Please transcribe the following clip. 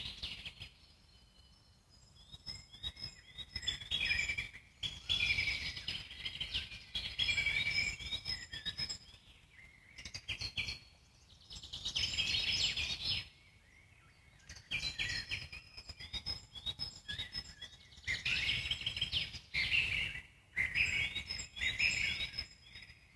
(no speech)